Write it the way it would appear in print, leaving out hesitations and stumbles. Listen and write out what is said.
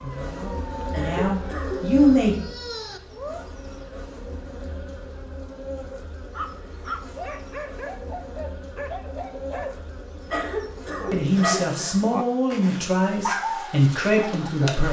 Now you may himself small in the tries and crept into the purse.